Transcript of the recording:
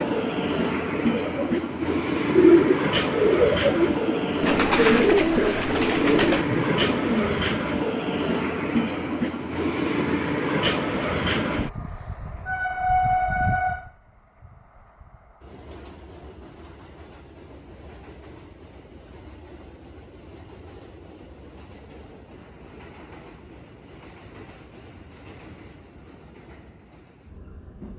(no speech)